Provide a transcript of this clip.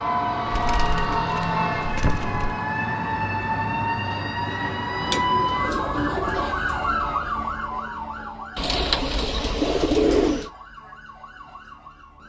(no speech)